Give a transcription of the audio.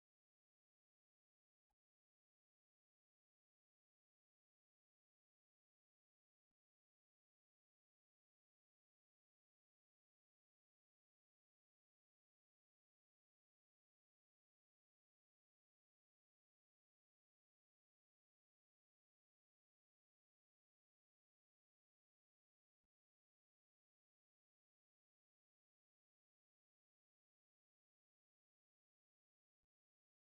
(no speech)